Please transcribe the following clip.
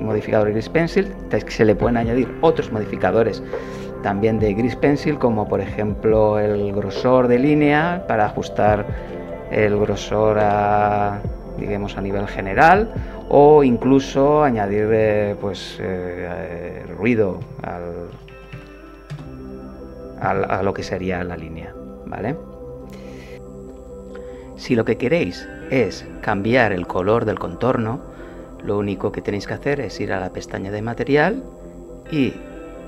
modificador Grease Pencil. Se le pueden añadir otros modificadores también de Grease Pencil, como por ejemplo el grosor de línea, para ajustar el grosor a, digamos, a nivel general, o incluso añadir ruido a lo que sería la línea, ¿vale? Si lo que queréis es cambiar el color del contorno, lo único que tenéis que hacer es ir a la pestaña de material y